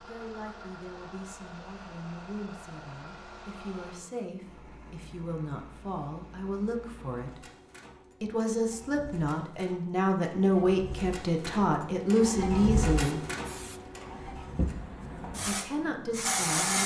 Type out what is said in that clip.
Very likely there will be some water in the room, Sirrah. If you are safe, if you will not fall, I will look for it. It was a slip knot, and now that no weight kept it taut, it loosened easily. I cannot describe